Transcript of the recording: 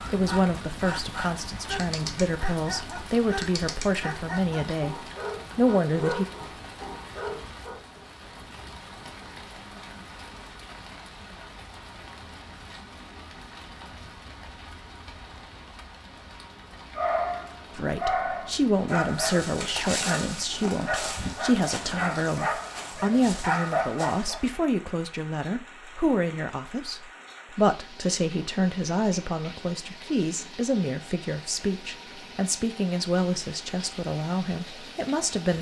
It was one of the first of Constance Channing's bitter pills. They were to be her portion for many a day. No wonder that he... Right. She won't let him serve her with short onions. She won't. She has a tongue of her own. On the afternoon of the loss, before you closed your letter, who were in your office? But to say he turned his eyes upon the cloister keys is a mere figure of speech, and speaking as well as his chest would allow him. It must have been